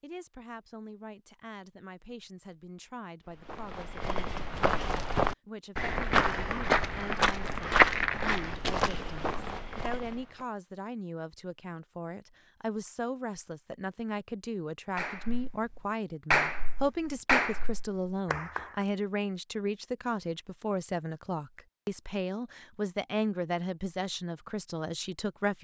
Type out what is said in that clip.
It is perhaps only right to add that my patience had been tried by the progress of domestic conflict, which affected Lady Ruth and myself, viewed as victims. Without any cause that I knew of to account for it, I was so restless that nothing I could do attracted me or quieted me. Hoping to speak with Cristel alone, I had arranged to reach the cottage before 7 o'clock. Pale was the anger that had possession of Cristel as she took refuge